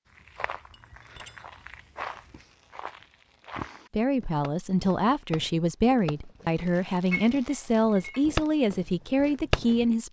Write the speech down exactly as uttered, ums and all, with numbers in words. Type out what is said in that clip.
Fairy Palace until after she was buried, her having entered the cell as easily as if he carried the key in his